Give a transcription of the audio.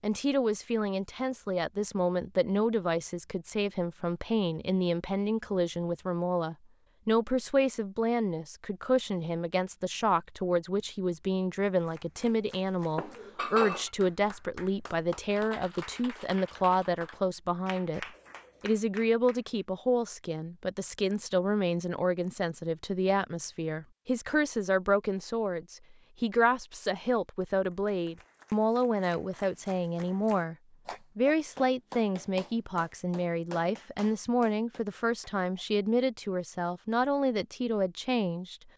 and Tito was feeling intensely at this moment that no devices could save him from pain in the impending collision with Romola. No persuasive blandness could cushion him against the shock towards which he was being driven like a timid animal, urged to a desperate leap by the terror of the tooth and the claw that are close behind it. It is agreeable to keep a whole skin, but the skin still remains an organ sensitive to the atmosphere. His curses are broken swords. He grasps a hilt without a blade. Romola went out without saying any more. Very slight things make epochs in married life, and this morning, for the first time, she admitted to herself not only that Tito had changed,